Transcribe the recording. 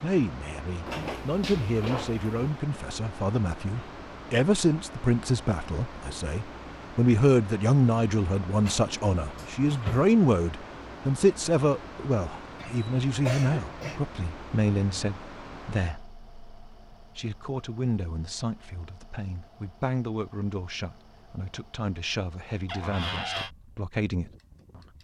Nay, Mary, none can hear me save your own confessor, Father Matthew. Ever since the Prince's battle, I say, when we heard that young Nigel had won such honour, she is brainwode, and sits ever, well, even as you see her now, abruptly. Maylin said, "There." She had caught a window in the sight field of the pane. We banged the workroom door shut, and I took time to shove a heavy divan against it, blockading it.